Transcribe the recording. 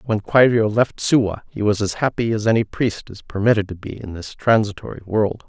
When Kwairyō left Suwa, he was as happy as any priest is permitted to be in this transitory world.